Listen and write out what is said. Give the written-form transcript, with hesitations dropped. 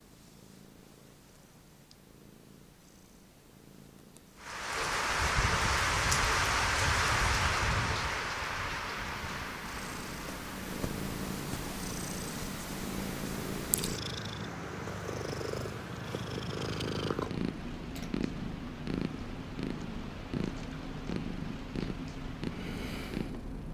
(no speech)